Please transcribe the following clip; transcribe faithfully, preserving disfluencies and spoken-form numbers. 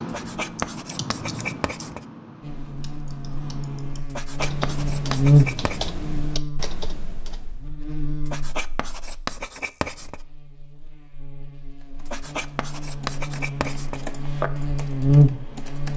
(no speech)